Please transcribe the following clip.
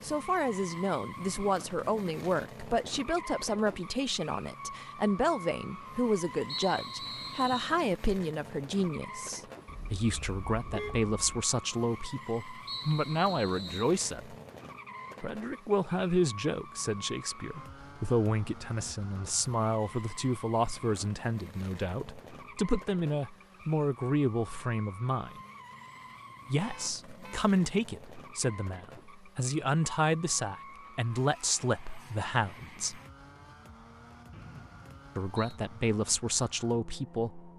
So far as is known, this was her only work, but she built up some reputation on it, and Belvane, who was a good judge, had a high opinion of her genius. I used to regret that bailiffs were such low people, but now I rejoice at it. Frederick will have his joke, said Shakespeare, with a wink at Tennyson and a smile for the two philosophers intended, no doubt, to put them in a more agreeable frame of mind. Yes, come and take it, said the man, as he untied the sack and let slip the hounds. I regret that bailiffs were such low people,